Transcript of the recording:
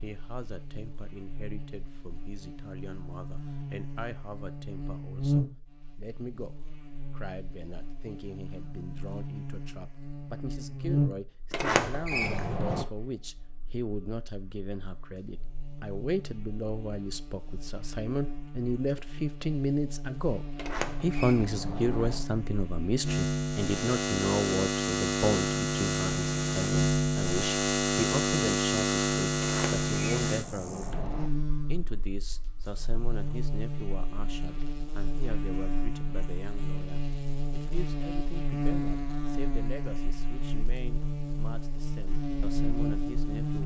He has a temper inherited from his Italian mother, and I have a temper also. Let me go, cried Bernard, thinking he had been drawn into a trap. But Mrs. Gilroy still allowing the applause for which he would not have given her credit. I waited below while you spoke with Sir Simon, and you left 15 minutes ago. He found Mrs. Gilroy something of a mystery, and did not know what was the bond between her and Sir Simon. I wish he opened and shut his lips, but he won't there for a long time. Into this, Sir Simon and his nephew were ushered, and here they were greeted by the young lawyer. It leaves everything to Bernard, save the legacies, which remain much the same. Sir Simon and his nephew